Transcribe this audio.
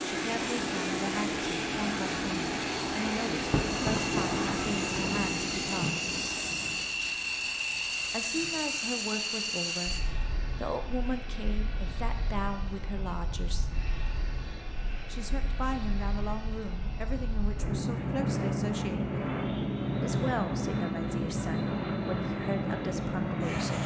Every time the active contact him, and I noticed for the first time how things in her hands become. As soon as her work was over, the old woman came and sat down with her lodgers. She swept by him down the long room, everything in which was so closely associated with her. "It was well," said the vizier's son, when he heard of this proclamation,